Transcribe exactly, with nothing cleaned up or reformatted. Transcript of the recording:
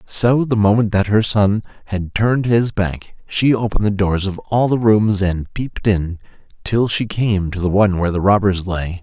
So the moment that her son had turned his back, she opened the doors of all the rooms and peeped in, till she came to the one where the robbers lay.